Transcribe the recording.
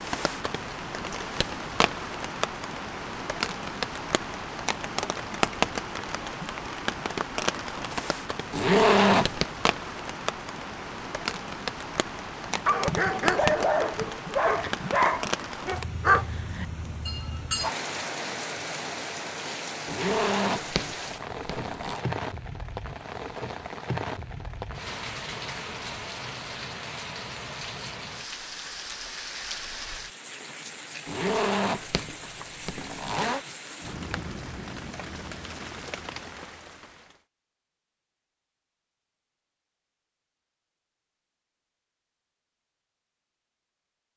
(no speech)